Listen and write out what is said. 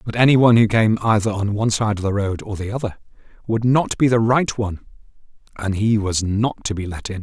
But anyone who came either on one side of the road or the other would not be the right one, and he was not to be let in.